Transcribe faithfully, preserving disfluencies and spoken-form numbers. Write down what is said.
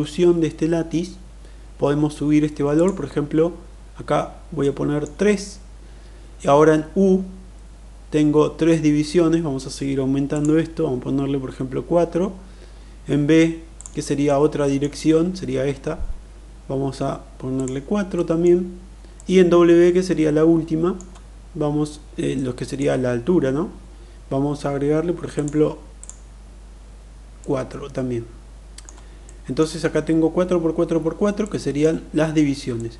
de este látiz podemos subir este valor. Por ejemplo, acá voy a poner tres y ahora en U tengo tres divisiones. Vamos a seguir aumentando esto, vamos a ponerle por ejemplo cuatro. En B, que sería otra dirección, sería esta, vamos a ponerle cuatro también. Y en W, que sería la última, vamos eh, lo que sería la altura, ¿no? Vamos a agregarle por ejemplo cuatro también. Entonces acá tengo cuatro por cuatro por cuatro, que serían las divisiones.